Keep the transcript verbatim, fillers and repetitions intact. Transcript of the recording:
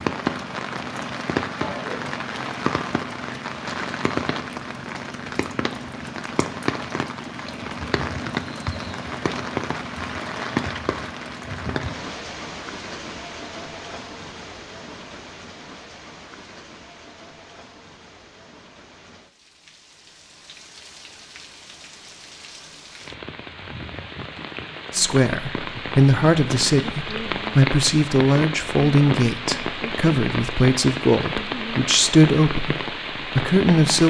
Square, in the heart of the city, I perceived a large folding gate, covered with plates of gold, which stood open. A curtain of silver